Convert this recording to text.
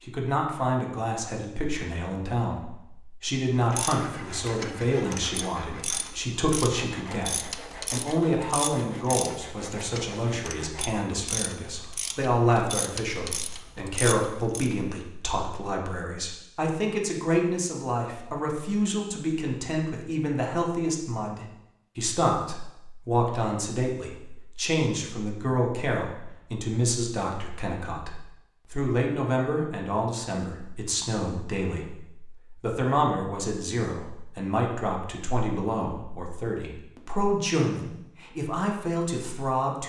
She could not find a glass-headed picture nail in town. She did not hunt for the sort of veiling she wanted. She took what she could get. And only at Howling Groves was there such a luxury as canned asparagus. They all laughed artificially, and Kara obediently talked libraries. I think it's a greatness of life, a refusal to be content with even the healthiest mud. He stopped, walked on sedately, changed from the girl Carol into Mrs. Dr. Kennicott. Through late November and all December, it snowed daily. The thermometer was at 0 and might drop to 20 below or 30. Pro-German. If I fail to throb,